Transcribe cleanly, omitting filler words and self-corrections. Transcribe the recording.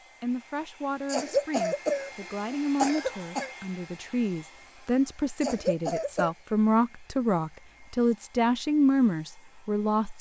in the fresh water of a spring that, gliding among the turf under the trees, thence precipitated itself from rock to rock till its dashing murmurs were lost